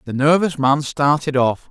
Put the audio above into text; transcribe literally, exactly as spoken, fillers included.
The nervous man started off,